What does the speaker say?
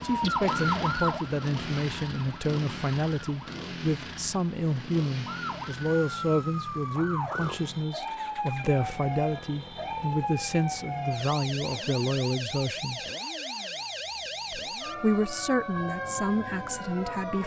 Chief Inspector imparted that information in a tone of finality, with some ill humour, as loyal servants will do in consciousness of their fidelity and with the sense of the value of their loyal exertion. We were certain that some accident had befallen